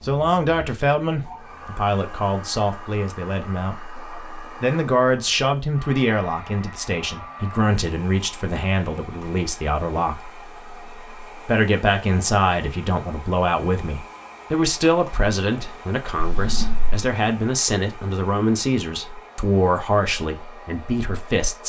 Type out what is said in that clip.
"So long, Dr. Feldman," the pilot called softly as they let him out. Then the guards shoved him through the airlock into the station. He grunted and reached for the handle that would release the outer lock. "Better get back inside if you don't want to blow out with me." There was still a president and a Congress, as there had been a Senate under the Roman Caesars. Swore harshly and beat her fists